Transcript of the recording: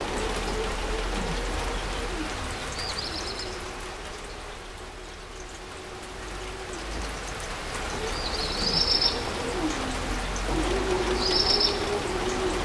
(no speech)